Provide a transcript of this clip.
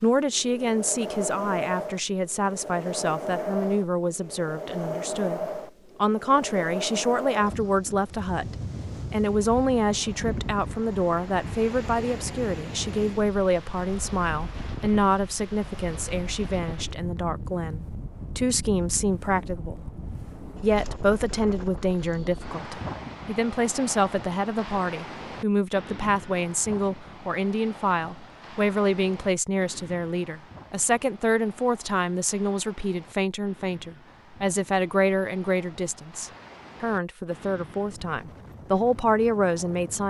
Nor did she again seek his eye after she had satisfied herself that her maneuver was observed and understood. On the contrary, she shortly afterwards left the hut, and it was only as she tripped out from the door that, favored by the obscurity, she gave Waverley a parting smile and nod of significance ere she vanished in the dark glen. 2 schemes seemed practicable, yet both attended with danger and difficulty. He then placed himself at the head of the party, who moved up the pathway in single or Indian file, Waverley being placed nearest to their leader. A second, third, and fourth time the signal was repeated fainter and fainter, as if at a greater and greater distance. Turned for the third or fourth time, the whole party arose and made signs